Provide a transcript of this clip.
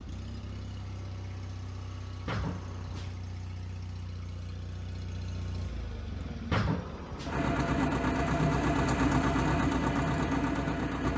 (no speech)